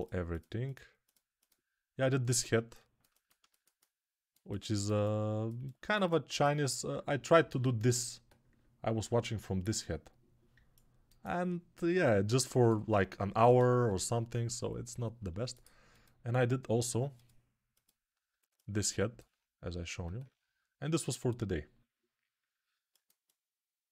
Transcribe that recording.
everything. Yeah, I did this head, which is kind of a Chinese. I tried to do this. I was watching from this head, and yeah, just for like an hour or something, so it's not the best. And I did also this head, as I shown you, and this was for today.